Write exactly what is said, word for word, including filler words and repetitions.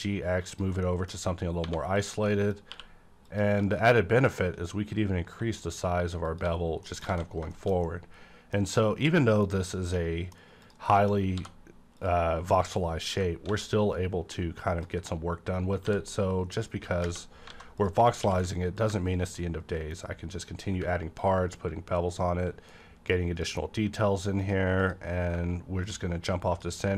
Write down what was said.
G X, move it over to something a little more isolated. And the added benefit is we could even increase the size of our bevel just kind of going forward. And so even though this is a highly uh, voxelized shape, we're still able to kind of get some work done with it. So just because we're voxelizing it doesn't mean it's the end of days. I can just continue adding parts, putting bevels on it, getting additional details in here, and we're just going to jump off the center.